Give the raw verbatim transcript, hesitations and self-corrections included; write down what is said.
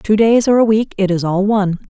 Two days or a week, it is all one.